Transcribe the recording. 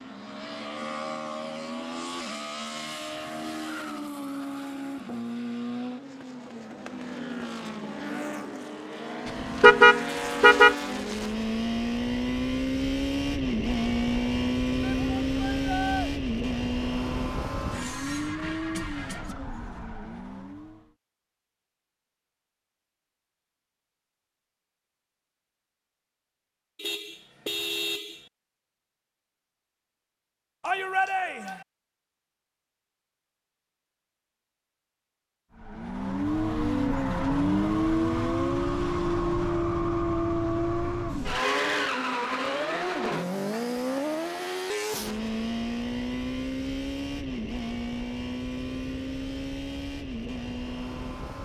Are you ready?